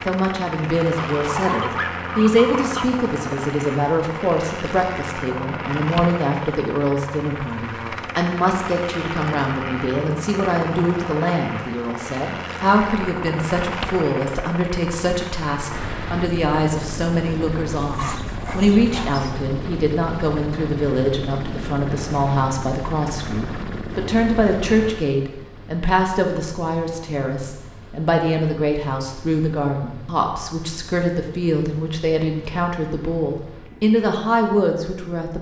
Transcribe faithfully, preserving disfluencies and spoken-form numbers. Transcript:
So much having been as it were settled, he was able to speak of his visit as a matter of course at the breakfast table on the morning after the Earl's dinner party. "I must get you to come round with me, Dale, and see what I am doing to the land," the Earl said. How could he have been such a fool as to undertake such a task under the eyes of so many lookers-on? When he reached Allington, he did not go in through the village and up to the front of the small house by the cross street, but turned by the church gate and passed over the squire's terrace, and by the end of the great house through the garden, hops which skirted the field in which they had encountered the bull, into the high woods which were at the